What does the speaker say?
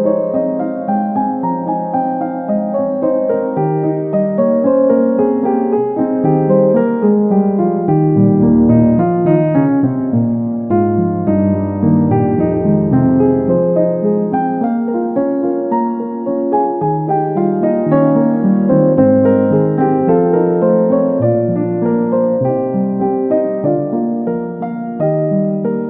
(no speech)